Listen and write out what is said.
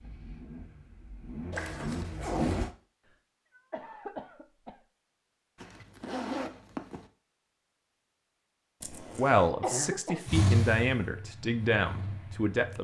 Well of 60 feet in diameter to dig down to a depth of